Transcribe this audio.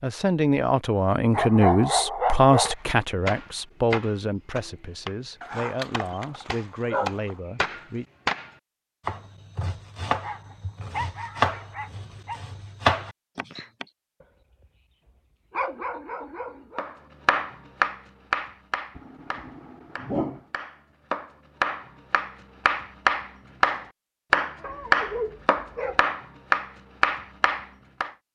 Ascending the Ottawa in canoes, past cataracts, boulders and precipices, they at last, with great labour, reach